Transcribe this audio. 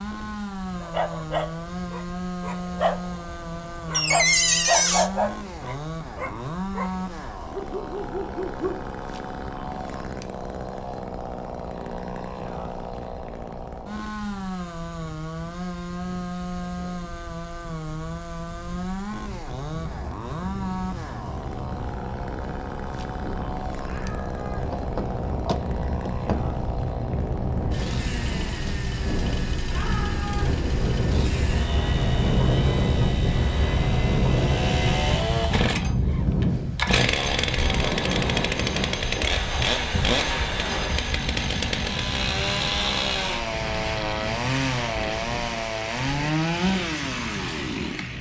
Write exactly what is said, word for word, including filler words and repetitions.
(no speech)